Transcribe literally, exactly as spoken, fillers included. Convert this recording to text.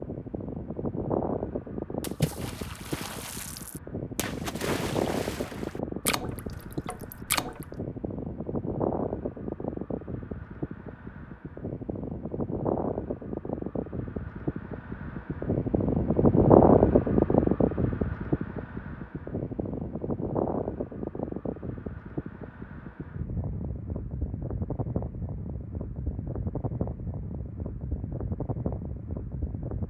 (no speech)